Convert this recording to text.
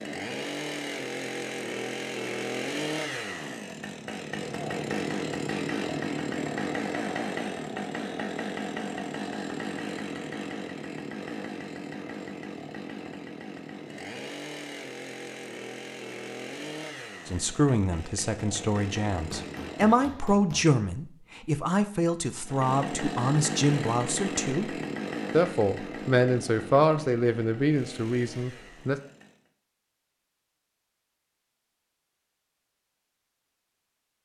And screwing them to second-story jambs. Am I pro-German if I fail to throb to honest Jim Blouser too? Therefore, men insofar as they live in obedience to reason, let